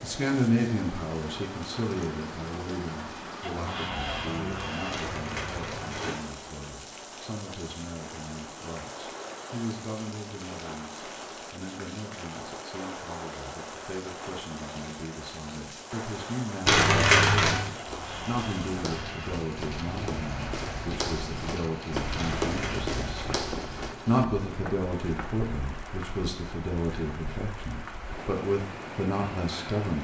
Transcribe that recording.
Scandinavian powers he conciliated by relieving reluctantly the not without the help of some of his maritime rights. He was governor of the Netherlands, and in the Netherlands it seemed probable that the fate of Christendom would be decided. But his new master, not indeed with fidelity of mind, which was the fidelity of true consciousness, not with the fidelity of Portland, which was the fidelity of perfection, but with the not less stubborn